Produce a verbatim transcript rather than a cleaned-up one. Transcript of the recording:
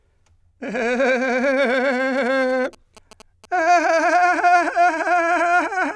(no speech)